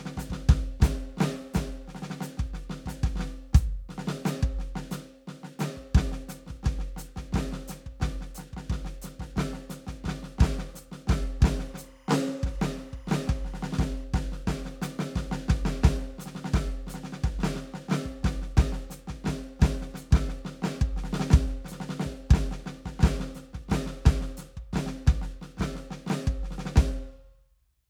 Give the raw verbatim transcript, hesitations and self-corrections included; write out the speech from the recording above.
(no speech)